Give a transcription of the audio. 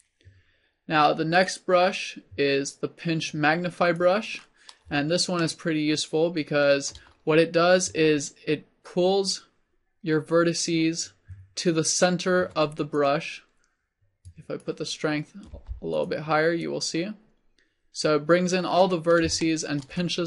Now the next brush is the Pinch Magnify brush, and this one is pretty useful because what it does is it pulls your vertices to the center of the brush. If I put the strength a little bit higher, you will see. So it brings in all the vertices and pinches